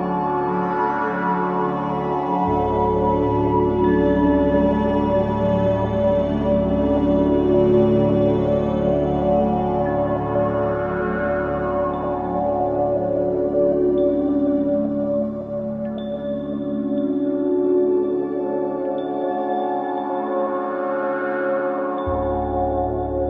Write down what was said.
(no speech)